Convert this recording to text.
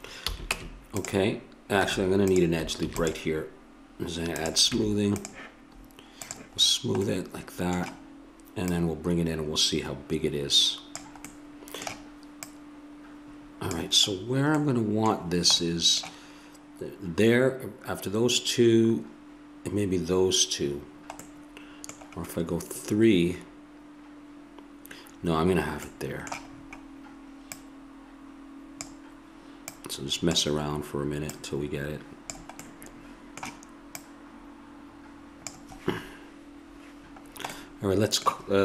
Okay, actually I'm going to need an edge loop right here. I'm just going to add smoothing. We'll smooth it like that, and then we'll bring it in and we'll see how big it is. Alright, so where I'm going to want this is there, after those two, and maybe those two. Or if I go 3, no, I'm going to have it there. So just mess around for a minute until we get it. All right, let's